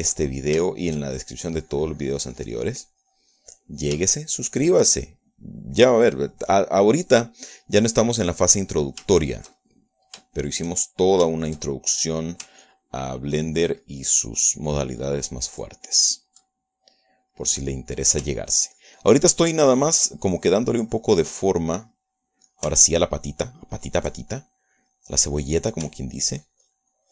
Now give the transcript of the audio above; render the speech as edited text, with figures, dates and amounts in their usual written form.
este video y en la descripción de todos los videos anteriores. Lléguese, suscríbase. Ya va a ver, ahorita ya no estamos en la fase introductoria, pero hicimos toda una introducción a Blender y sus modalidades más fuertes, por si le interesa llegarse. Ahorita estoy nada más como que dándole un poco de forma, ahora sí a la patita, la cebolleta como quien dice.